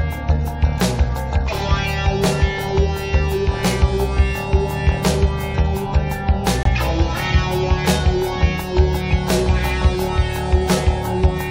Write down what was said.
(no speech)